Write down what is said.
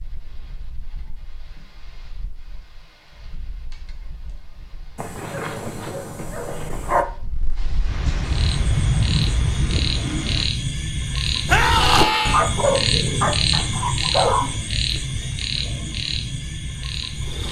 (no speech)